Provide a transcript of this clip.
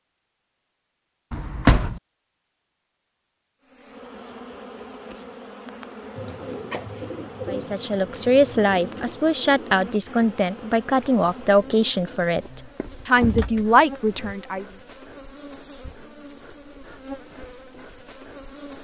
By such a luxurious life as will shut out discontent by cutting off the occasion for it. Times if you like, returned Isaac.